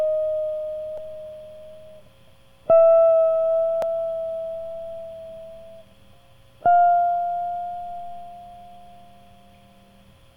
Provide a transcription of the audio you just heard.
(no speech)